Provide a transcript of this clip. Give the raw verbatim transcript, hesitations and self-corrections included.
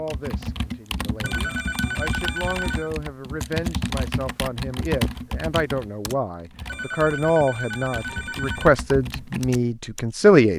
all this, continued the lady. I should long ago have revenged myself on him if, and I don't know why, the Cardinal had not requested me to conciliate